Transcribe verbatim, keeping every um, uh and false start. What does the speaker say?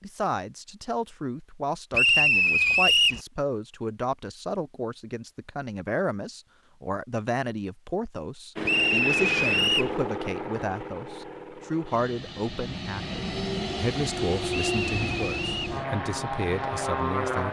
Besides, to tell truth, whilst D'Artagnan was quite disposed to adopt a subtle course against the cunning of Aramis, or the vanity of Porthos, he was ashamed to equivocate with Athos, true-hearted, open Athos. The headless dwarfs listened to his words, and disappeared as suddenly as they